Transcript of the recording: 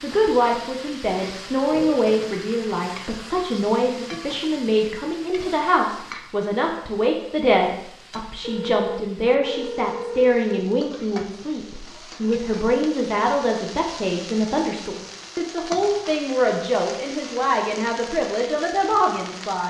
The good wife was in bed, snoring away for dear life, but such a noise as the fisherman made coming into the house was enough to wake the dead. Up she jumped, and there she sat staring and winking with sleep, and with her brains as addled as a duck eggs in a thunderstorm. If the whole thing were a joke, and his wagon had the privilege of a toboggan slide.